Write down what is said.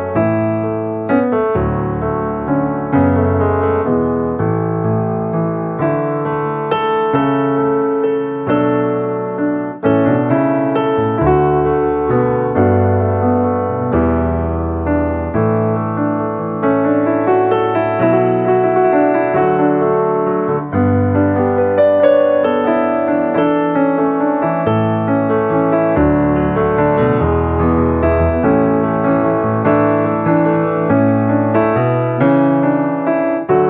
(no speech)